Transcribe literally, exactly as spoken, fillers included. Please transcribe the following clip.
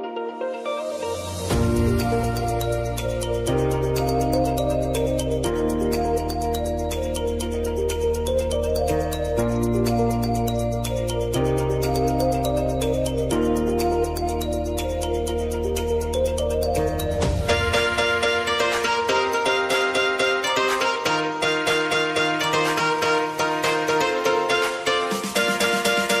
(no speech)